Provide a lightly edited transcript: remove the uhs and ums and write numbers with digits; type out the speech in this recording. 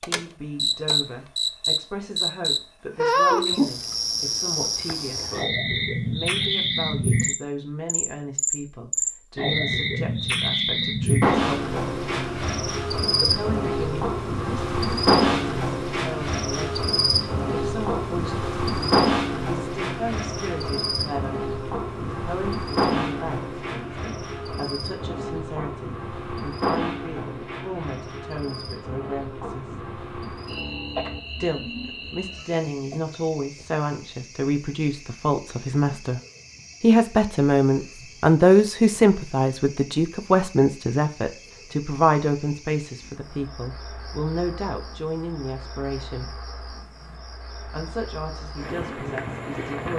TB Dover expresses a hope that this well-meaning, if somewhat tedious book, may be of value to those many earnest people to whom the subjective aspect of truth is helpful. The poem begins with if somewhat pointed, is still very spirited, clever. The poem is in back, has a touch of sincerity, and fine feeling almost atones for its over-emphasis. Still, Mr. Denning is not always so anxious to reproduce the faults of his master. He has better moments, and those who sympathise with the Duke of Westminster's effort to provide open spaces for the people will no doubt join in the aspiration. And such art as he does possess is devoid